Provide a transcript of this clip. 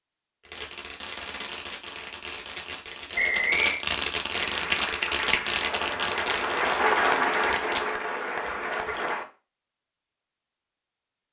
(no speech)